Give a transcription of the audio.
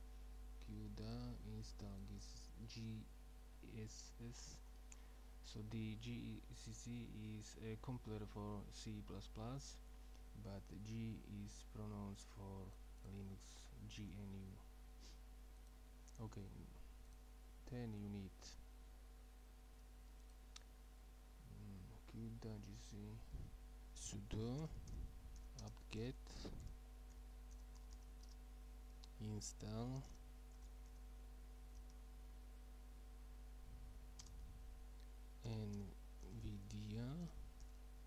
install this GCC. So the GCC is complete for C++, but G is pronounced for Linux, GNU. Okay, then you need qda.gc sudo apt-get install NVIDIA